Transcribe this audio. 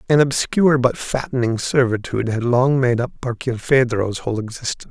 An obscure but fattening servitude had long made up Barkilphedro's whole existence.